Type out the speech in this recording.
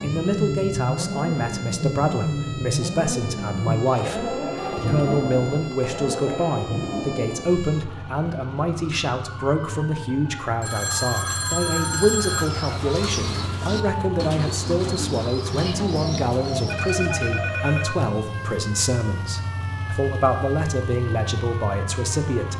In the little gatehouse I met Mr. Bradley, Mrs. Besant and my wife. Colonel Milman wished us goodbye. The gate opened and a mighty shout broke from the huge crowd outside. By a whimsical calculation, I reckoned that I had still to swallow 21 gallons of prison tea and 12 prison sermons. For about the letter being legible by its recipient,